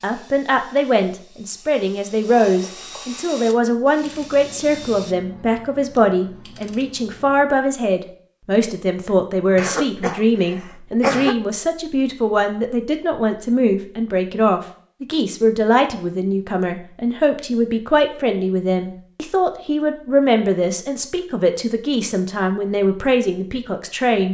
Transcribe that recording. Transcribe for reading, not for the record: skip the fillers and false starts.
Up and up they went, and spreading as they rose, until there was a wonderful great circle of them back of his body, and reaching far above his head. Most of them thought they were asleep and dreaming, and the dream was such a beautiful one that they did not want to move and break it off. The Geese were delighted with the newcomer, and hoped he would be quite friendly with them. He thought he would remember this and speak of it to the Geese sometime when they were praising the Peacock's train.